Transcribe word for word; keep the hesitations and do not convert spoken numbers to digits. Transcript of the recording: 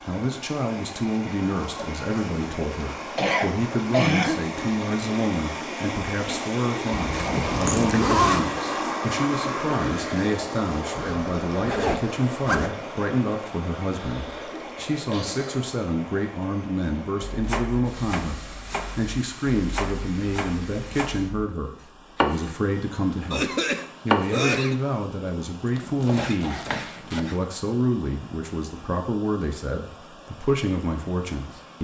Now this child was too old to be nursed, as everybody told her, for he could run, say, two yards alone, and perhaps four or five, although never leaves. But she was surprised, nay astonished, when by the light of the kitchen fire, brightened up for her husband, she saw six or seven great armed men burst into the room upon her, and she screamed so that the maid in the back kitchen heard her. I was afraid to come to help. Nearly everybody vowed that I was a great fool indeed to neglect so rudely, which was the proper word, they said, the pushing of my fortunes.